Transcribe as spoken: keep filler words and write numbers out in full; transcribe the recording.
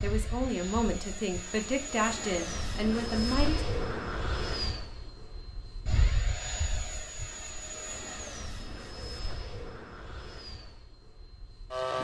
It was only a moment to think, but Dick dashed in, and with a mighty...